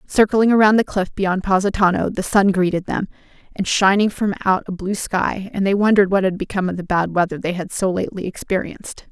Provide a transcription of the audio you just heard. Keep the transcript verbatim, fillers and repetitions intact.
Circling around the cliff beyond Positano, the sun greeted them, and shining from out a blue sky, and they wondered what had become of the bad weather they had so lately experienced.